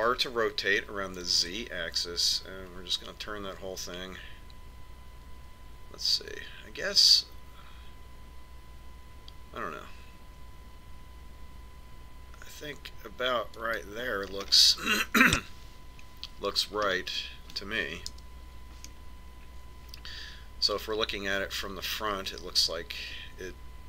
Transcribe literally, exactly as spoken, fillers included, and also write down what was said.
R to rotate around the Z-axis, and we're just going to turn that whole thing. Let's see. I guess... I don't know. I think about right there looks looks right to me. So if we're looking at it from the front, it looks like it